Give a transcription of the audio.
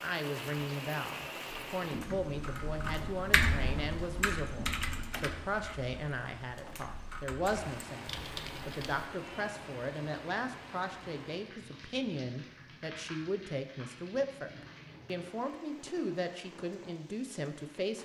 I was ringing the bell. Corny told me the boy had you on a train and was miserable, so Crossjay and I had a talk. There was no Santa, but the doctor pressed for it, and at last Crossjay gave his opinion that she would take Mr. Whitford. He informed me, too, that she couldn't induce him to face